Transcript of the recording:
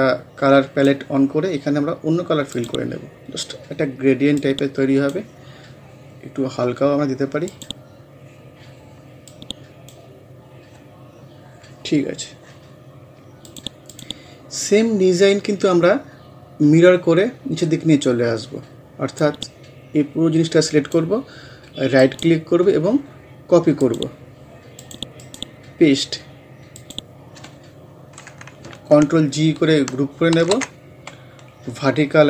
Colour palette on করে এখানে আমরা অন্য কালার ফিল করে নেব। জাস্ট একটা গ্রেডিয়েন্ট টাইপের তৈরি হবে, একটু হালকাও আমরা দিতে পারি। ঠিক আছে, সেম ডিজাইন কিন্তু আমরা মিরর করে নিচের দিক নিয়ে চলে আসব। অর্থাৎ এই পুরো জিনিসটা সিলেক্ট করব, রাইট ক্লিক করব এবং কপি করব, পেস্ট, কন্ট্রোল জি করে গ্রুপ করে নেব, ভার্টিক্যাল